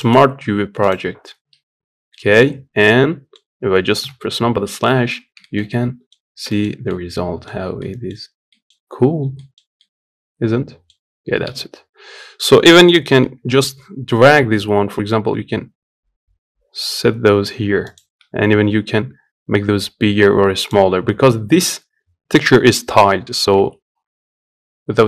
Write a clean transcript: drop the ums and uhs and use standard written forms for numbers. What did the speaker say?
Smart UV project. Okay, and if I just press /, you can see the result, how it is cool, isn't? Yeah, that's it. So even you can just drag this one. For example, you can set those here, and even you can make those bigger or smaller, because this texture is tiled. So without